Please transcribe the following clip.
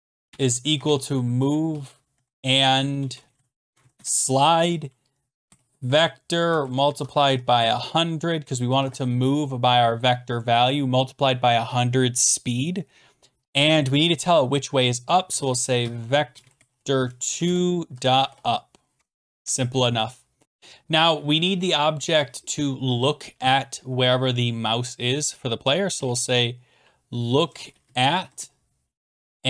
is equal to move and slide vector multiplied by 100, because we want it to move by our vector value multiplied by 100 speed. And we need to tell it which way is up. So we'll say vector2.up. Simple enough. Now we need the object to look at wherever the mouse is for the player. So we'll say look at,